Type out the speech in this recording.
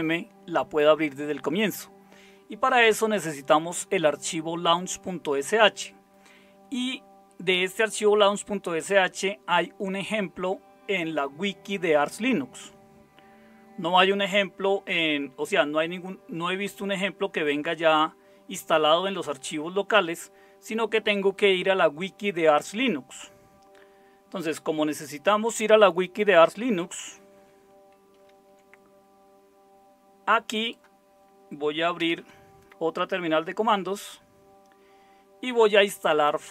la pueda abrir desde el comienzo. Y para eso necesitamos el archivo launch.sh. Y de este archivo launch.sh hay un ejemplo en la wiki de Arch Linux. No hay un ejemplo no he visto un ejemplo que venga ya instalado en los archivos locales, sino que tengo que ir a la wiki de Arch Linux. Entonces, como necesitamos ir a la wiki de Arch Linux, aquí voy a abrir otra terminal de comandos y voy a instalar